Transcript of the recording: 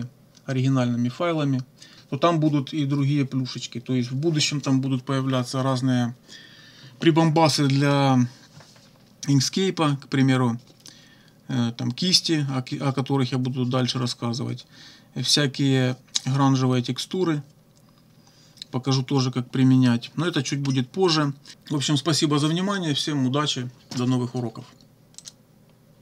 оригинальными файлами, то там будут и другие плюшечки. То есть в будущем там будут появляться разные прибамбасы для Inkscape, к примеру, там кисти, о которых я буду дальше рассказывать, всякие гранжевые текстуры. Покажу тоже, как применять. Но это чуть будет позже. В общем, спасибо за внимание. Всем удачи. До новых уроков.